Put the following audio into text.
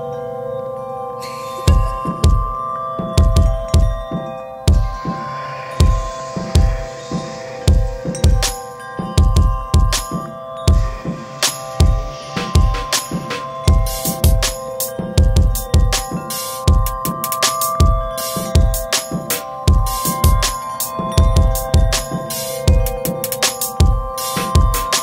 (no speech)